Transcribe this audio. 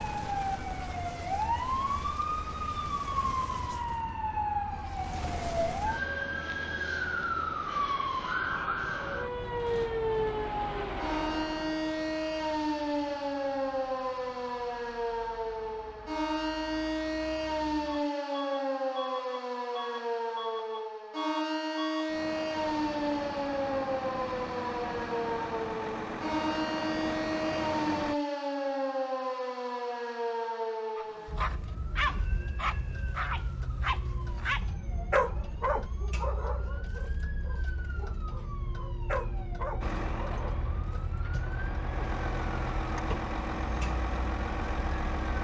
(no speech)